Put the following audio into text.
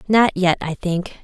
Not yet, I think.